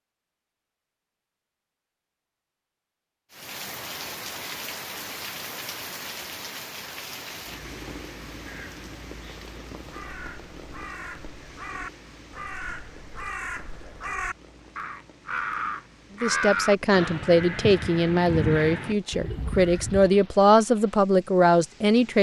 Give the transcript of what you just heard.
The steps I contemplated taking in my literary future. Critics nor the applause of the public aroused any trace